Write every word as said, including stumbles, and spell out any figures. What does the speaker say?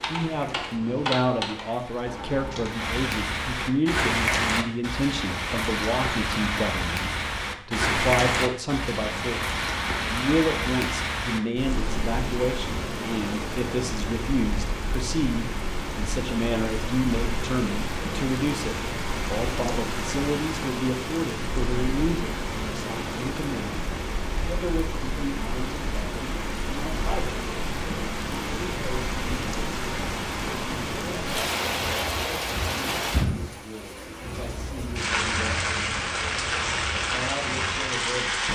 We have no doubt of the authorized character of the agents who communicated the intention of the Washington government to supply Fort Sumter by force, will at once demand its evacuation, and, if this is refused, proceed in such a manner as you may determine to reduce it. All proper facilities will be afforded for the removal of the South Command, together with complete arms and weapons, and all private.